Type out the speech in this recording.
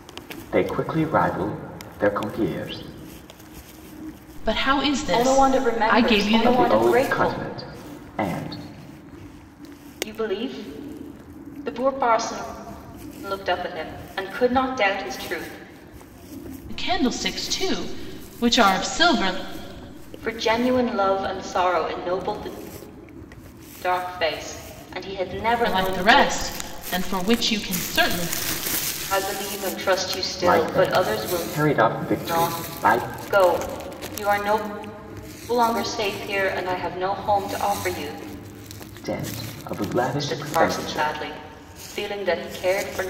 They quickly rival their compeers. But how is this? Everyone that remembers, I gave you the old continent, and... You believe? The poor parson looked up at him, and could not doubt his truth. The candlesticks, too, which are of silver. For genuine love and sorrow ennobled the dark face, and he had never known like the rest, and for which you can certainly... I believe and trust you still, like but others will carried out victory. Not go. You are no longer safe here, and I have no home to offer you. Dent of a lavish expenditure. Sadly, feeling that he cared for